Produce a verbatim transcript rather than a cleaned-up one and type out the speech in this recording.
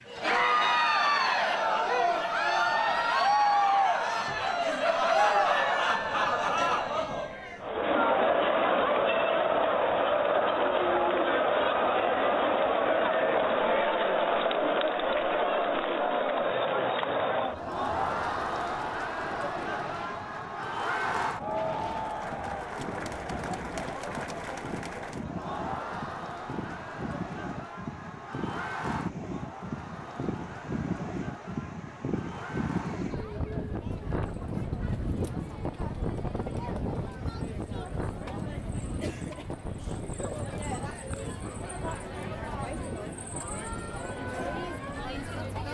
(no speech)